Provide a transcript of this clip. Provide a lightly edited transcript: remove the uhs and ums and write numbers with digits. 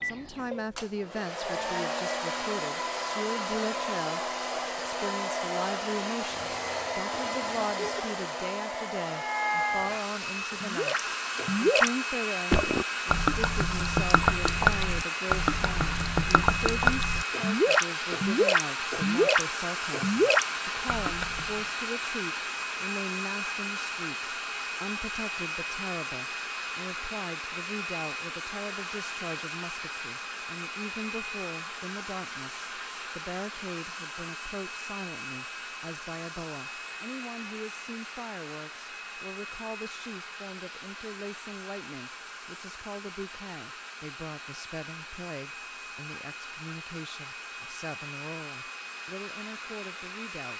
Sometime after the events which we have just reported, Sieur Boulatruelle experienced a lively emotion. Dr. Bavois disputed day after day, and far on into the night. The King Ferrand restricted himself to replying with a grave frown. The insurgents' cartridges were given out, but not their sarcasm. The column, forced to retreat, remained massed in the street, unprotected but terrible, and replied to the redoubt with a terrible discharge of musketry. On the evening before, in the darkness, the barricade had been approached silently, as by a boa. Anyone who has seen fireworks will recall the sheaf formed of interlacing lightning, which is called a bouquet. They brought the spitting plague and the excommunication of Savonarola. The little inner court of the redoubt